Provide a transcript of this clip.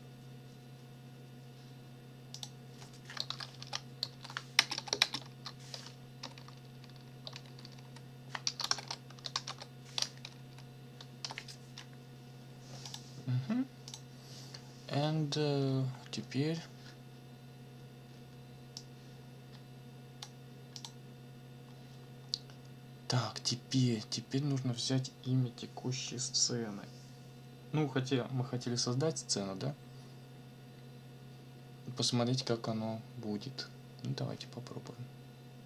Теперь теперь нужно взять имя текущей сцены. Ну, хотя мы хотели создать сцену, да? Посмотреть, как оно будет. Ну, давайте попробуем.